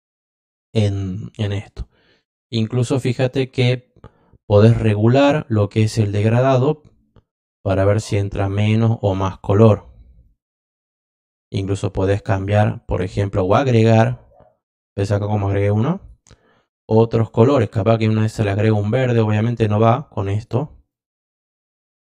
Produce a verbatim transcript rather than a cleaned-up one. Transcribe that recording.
en, en esto. Incluso fíjate que podés regular lo que es el degradado para ver si entra menos o más color. Incluso podés cambiar, por ejemplo, o agregar, ves acá como agregué uno, otros colores. Capaz que una vez se le agrega un verde, obviamente no va con esto.